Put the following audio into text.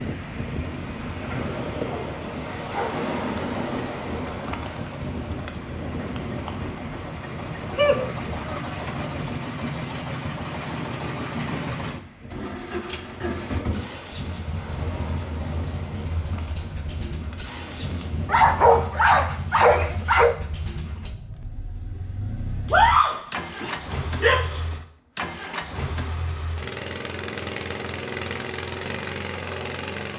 (no speech)